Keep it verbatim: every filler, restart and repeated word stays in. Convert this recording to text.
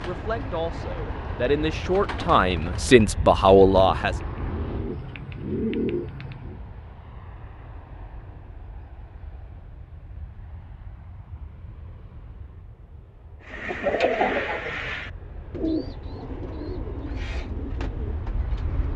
Reflect also that in the short time since Baha'u'llah has